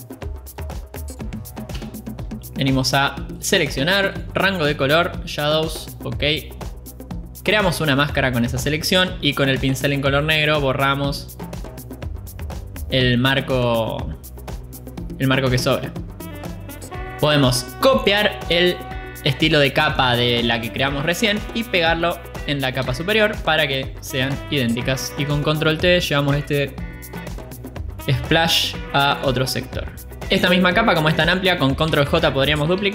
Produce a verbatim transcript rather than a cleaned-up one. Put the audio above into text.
Venimos a seleccionar, rango de color, shadows, ok. Creamos una máscara con esa selección y con el pincel en color negro borramos el marco, el marco que sobra. Podemos copiar el estilo de capa de la que creamos recién y pegarlo en la capa superior para que sean idénticas. Y con control T llevamos este splash a otro sector. Esta misma capa, como es tan amplia, con control J podríamos duplicar.